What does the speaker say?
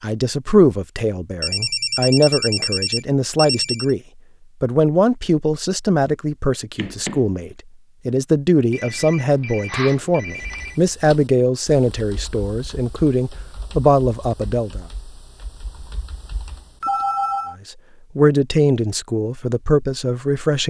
I disapprove of tale-bearing. I never encourage it in the slightest degree. But when one pupil systematically persecutes a schoolmate, it is the duty of some head boy to inform me. Miss Abigail's sanitary stores, including a bottle of Apadelda, were detained in school for the purpose of refreshing